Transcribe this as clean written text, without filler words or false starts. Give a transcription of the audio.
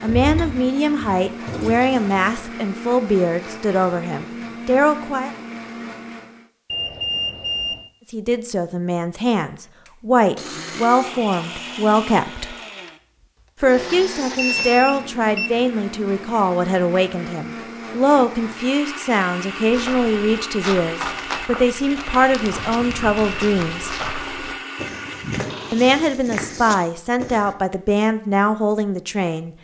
A man of medium height, wearing a mask and full beard, stood over him. Daryl quietly. As he did so, the man's hands, white, well-formed, well-kept. For a few seconds, Daryl tried vainly to recall what had awakened him. Low, confused sounds occasionally reached his ears, but they seemed part of his own troubled dreams. The man had been a spy sent out by the band now holding the train